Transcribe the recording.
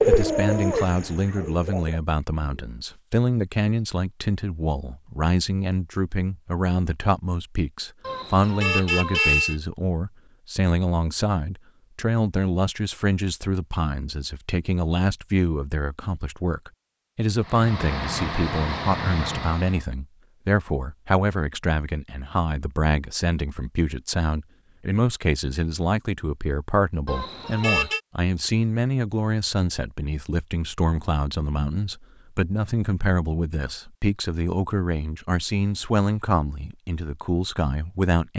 The disbanding clouds lingered lovingly about the mountains, filling the canyons like tinted wool, rising and drooping around the topmost peaks, fondling their rugged bases, or, sailing alongside, trailed their lustrous fringes through the pines as if taking a last view of their accomplished work. It is a fine thing to see people in hot earnest about anything. Therefore, however extravagant and high the brag ascending from Puget Sound, in most cases it is likely to appear pardonable, and more. I have seen many a glorious sunset beneath lifting storm clouds on the mountains, but nothing comparable with this. Peaks of the Oquirrh Range are seen swelling calmly into the cool sky without